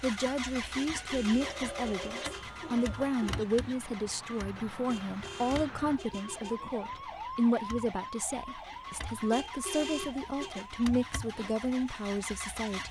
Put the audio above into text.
The judge refused to admit his evidence on the ground that the witness had destroyed before him all the confidence of the court in what he was about to say. Has left the service of the altar to mix with the governing powers of society.